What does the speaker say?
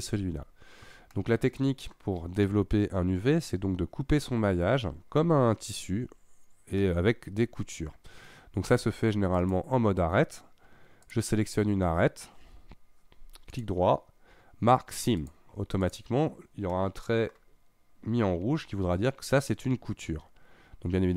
celui-là. Donc la technique pour développer un UV, c'est donc de couper son maillage comme un tissu et avec des coutures. Donc ça se fait généralement en mode arête. Je sélectionne une arête, clic droit, marque Seam. Automatiquement, il y aura un trait mis en rouge qui voudra dire que ça c'est une couture. Donc bien évidemment,